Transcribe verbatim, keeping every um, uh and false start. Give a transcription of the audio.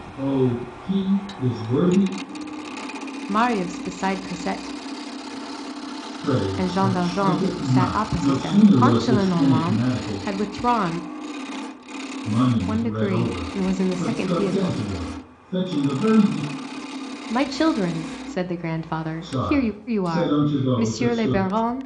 Oh, he is worthy. Marius beside Cosette. And Jean Valjean sat opposite them. Comte Gillenormand had withdrawn one degree and was in the second theater. My children, said the grandfather, here you, you are, Monsieur le Baron.